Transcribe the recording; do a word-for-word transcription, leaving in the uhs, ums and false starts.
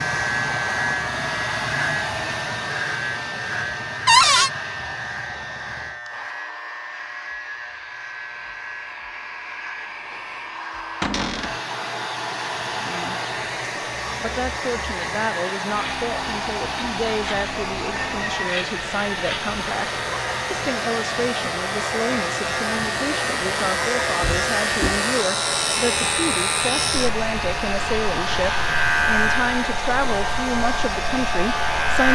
But the unfortunate battle was not fought until a few days after the eight commissioners had signed their contract, just an illustration of the slowness of communication which our forefathers had to endure, that the treaty crossed the Atlantic in a sailing ship, in time to travel through much of the country,